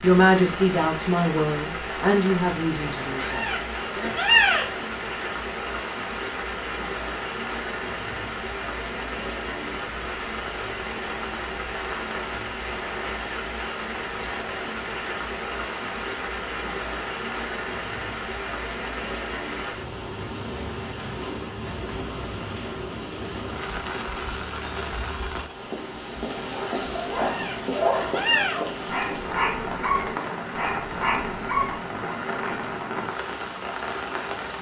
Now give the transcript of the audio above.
Your Majesty doubts my word, and you have reason to do so.